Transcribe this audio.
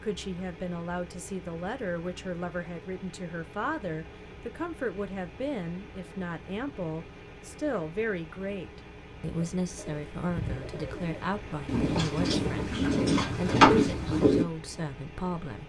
Could she have been allowed to see the letter which her lover had written to her father, the comfort would have been, if not ample, still very great. It was necessary for Argo to declare outright that he was French, and to use it on his old servant Pablo.